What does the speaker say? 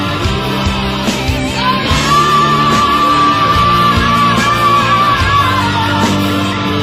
(no speech)